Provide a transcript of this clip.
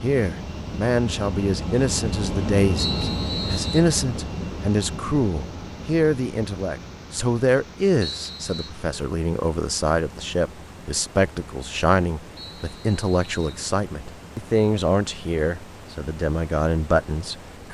Here, man shall be as innocent as the daisies, as innocent and as cruel. Here the intellect. So there is, said the professor, leaning over the side of the ship, his spectacles shining with intellectual excitement. Things aren't here, said the demigod in buttons,